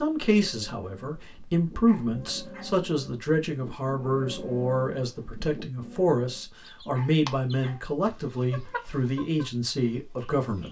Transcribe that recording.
In some cases, however, improvements, such as the dredging of harbors or as the protecting of forests, are made by men collectively through the agency of government.